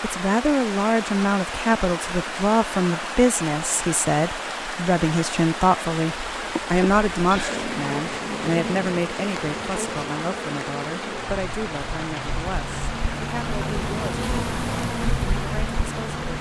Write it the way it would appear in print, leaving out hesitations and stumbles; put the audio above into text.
It's rather a large amount of capital to withdraw from the business, he said, rubbing his chin thoughtfully. I am not a demonstrative man, and I have never made any great fuss about my love for my daughter, but I do love her nevertheless. The capital will be yours.